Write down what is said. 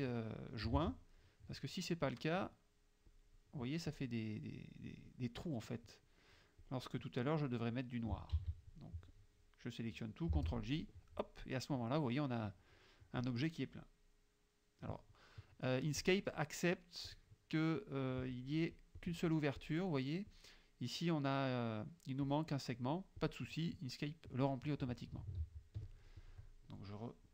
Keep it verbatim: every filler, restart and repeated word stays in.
euh, joint, parce que si c'est pas le cas, vous voyez, ça fait des, des, des, des trous en fait, lorsque tout à l'heure je devrais mettre du noir. Donc je sélectionne tout, contrôle J, hop, et à ce moment-là, vous voyez, on a un objet qui est plein. Alors, euh, Inkscape accepte qu'il euh, n'y ait qu'une seule ouverture, vous voyez. Ici, on a, euh, il nous manque un segment, pas de souci, Inkscape le remplit automatiquement. Donc je re